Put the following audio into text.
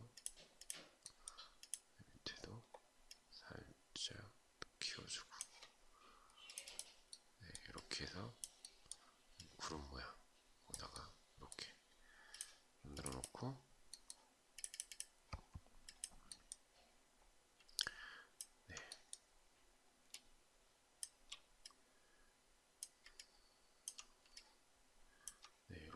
밑에도 살짝 키워주고, 네, 이렇게 해서 구름 모양 거기다가 이렇게 만들어 놓고, 네,